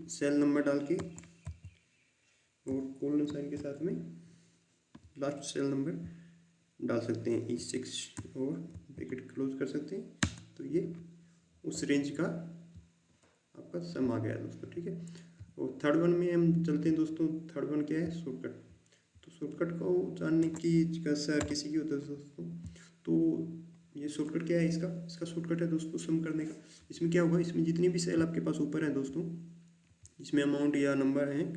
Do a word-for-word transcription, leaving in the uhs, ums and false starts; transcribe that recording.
Cell number डाल के और कोलन साइन के साथ में लास्ट सेल नंबर डाल सकते हैं, ई सिक्स, और ब्रैकेट क्लोज कर सकते हैं। तो ये उस रेंज का आपका सम आ गया दोस्तों, ठीक है। और थर्ड वन में हम चलते हैं दोस्तों। थर्ड वन क्या है? शॉर्टकट। तो शॉर्टकट को जानने की जिज्ञासा किसी की होता है दोस्तों, तो ये शॉर्टकट क्या है इसका? इसका शॉर्टकट है दोस्तों सम करने का। इसमें क्या होगा, इसमें जितनी भी सेल आपके पास ऊपर है दोस्तों, इसमें अमाउंट या नंबर हैं